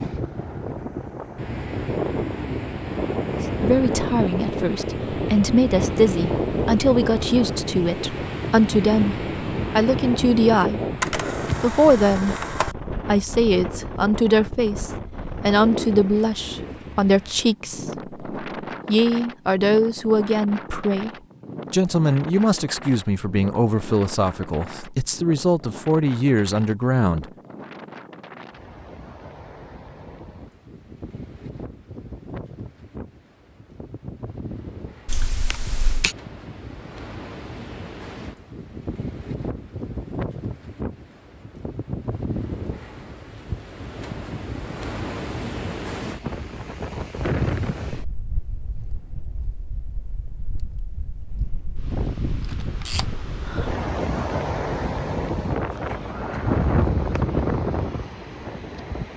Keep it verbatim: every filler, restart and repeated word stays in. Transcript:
Very tiring at first, and made us dizzy until we got used to it. Unto them I look into the eye. Before them I say it unto their face, and unto the blush on their cheeks. Ye are those who again pray. Gentlemen, you must excuse me for being over-philosophical. It's the result of forty years underground.